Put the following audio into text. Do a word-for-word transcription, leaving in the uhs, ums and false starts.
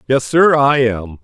Yes, sir, I am.